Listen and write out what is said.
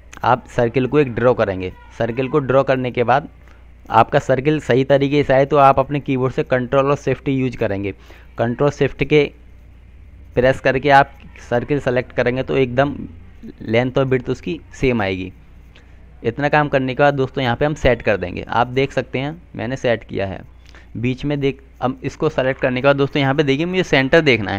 आप सर्किल को एक ड्रॉ करेंगे। सर्किल को ड्रॉ करने के बाद आपका सर्किल सही तरीके से आए तो आप अपने कीबोर्ड से कंट्रोल और शिफ्ट यूज करेंगे। कंट्रोल शिफ्ट के प्रेस करके आप सर्किल सेलेक्ट करेंगे तो एकदम लेंथ और विड्थ उसकी सेम आएगी। इतना काम करने के बाद दोस्तों यहाँ पे हम सेट कर देंगे। आप देख सकते हैं मैंने सेट किया है बीच में अब इसको सेलेक्ट करने के बाद दोस्तों यहाँ पे देखिए मुझे सेंटर देखना है।